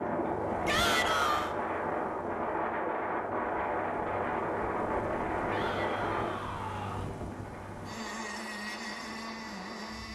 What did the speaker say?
(no speech)